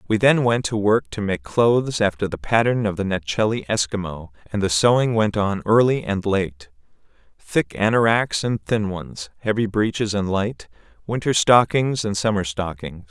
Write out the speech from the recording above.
We then went to work to make clothes after the pattern of the Netchelli Eskimo, and the sewing went on early and late. Thick anoraks and thin ones, heavy breeches and light, winter stockings and summer stockings.